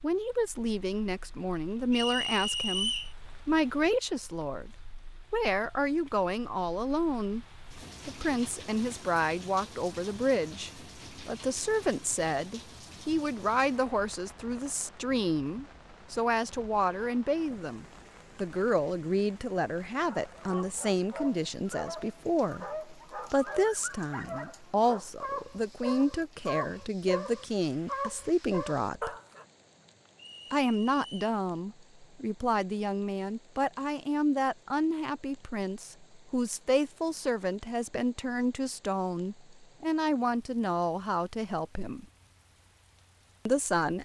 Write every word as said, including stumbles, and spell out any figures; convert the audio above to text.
When he was leaving next morning, the miller asked him, "My gracious lord, where are you going all alone?" The prince and his bride walked over the bridge, but the servant said he would ride the horses through the stream so as to water and bathe them. The girl agreed to let her have it on the same conditions as before. But this time also the queen took care to give the king a sleeping draught. "I am not dumb," replied the young man, "but I am that unhappy prince whose faithful servant has been turned to stone, and I want to know how to help him." The son